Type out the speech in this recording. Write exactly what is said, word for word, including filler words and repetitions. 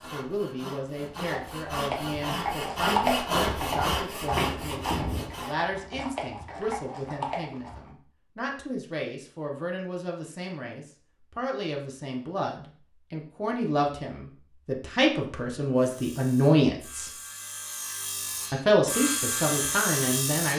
So Willoughby was a character of Anne Fitzharmony or Doctor Thornton. The latter's instincts bristled with antagonism. Not to his race, for Vernon was of the same race, partly of the same blood, and Corny loved him. The type of person was the annoyance. I fell asleep for some time, and then I